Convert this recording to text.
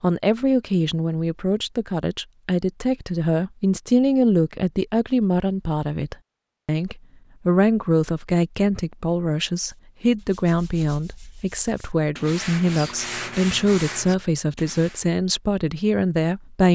On every occasion when we approached the cottage, I detected her in stealing a look at the ugly modern part of it. A rank growth of gigantic bulrushes hid the ground beyond, except where it rose in hillocks and showed its surface of desert sand spotted here and there by